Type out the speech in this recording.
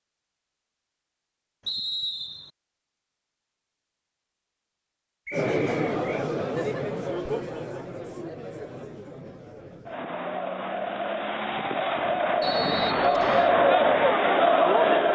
(no speech)